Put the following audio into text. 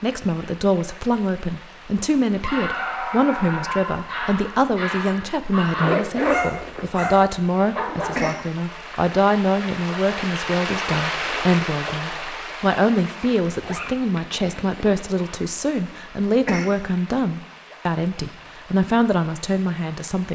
Next moment the door was flung open, and 2 men appeared, one of whom was Drebber, and the other was a young chap whom I had never seen before. "If I die tomorrow, as is likely enough, I die knowing that my work in this world is done, and well done. My only fear was that this thing in my chest might burst a little too soon, and leave my work undone, about empty, and I found that I must turn my hand to something